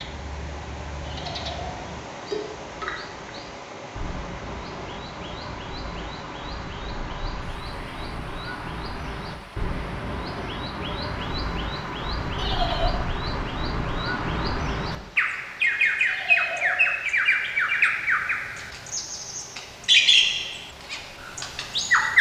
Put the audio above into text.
(no speech)